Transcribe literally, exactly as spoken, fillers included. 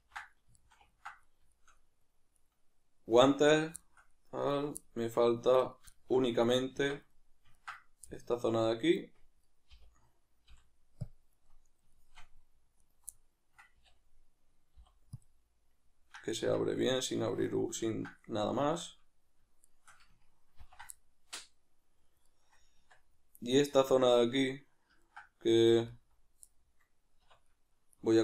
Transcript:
guantes, tal, me falta únicamente esta zona de aquí. Que se abre bien sin abrir sin nada más. Y esta zona de aquí que